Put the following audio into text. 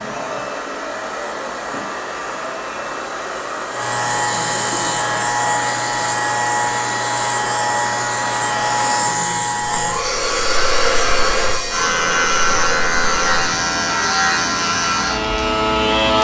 (no speech)